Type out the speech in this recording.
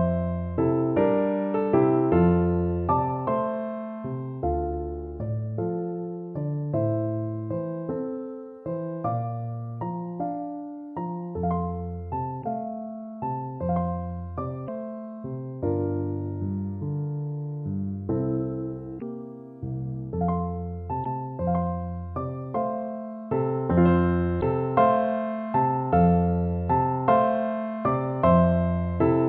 (no speech)